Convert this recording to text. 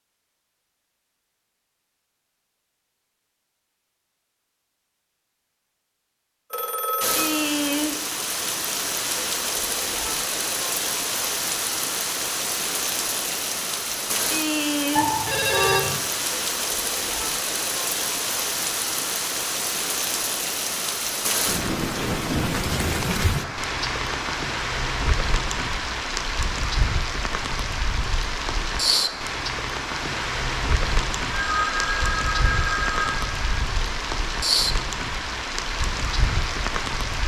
(no speech)